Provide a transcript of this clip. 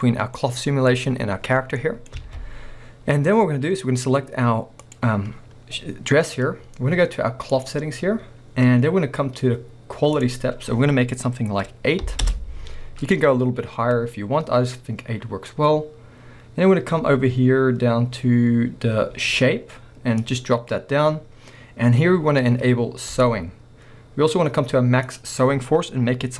between our cloth simulation and our character here. And then what we're going to do is we're going to select our dress here. We're going to go to our cloth settings here, and then we're going to come to the quality step. So we're going to make it something like 8. You can go a little bit higher if you want. I just think 8 works well. And then we're going to come over here down to the shape and just drop that down. And here we want to enable sewing. We also want to come to a max sewing force and make it